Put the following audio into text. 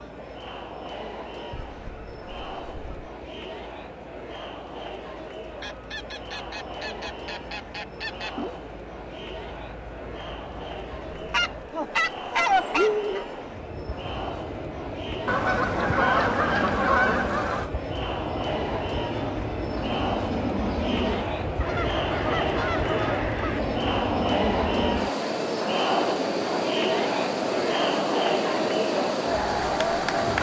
(no speech)